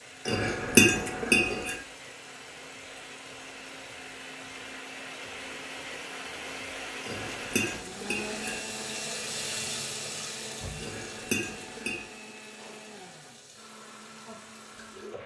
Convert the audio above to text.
(no speech)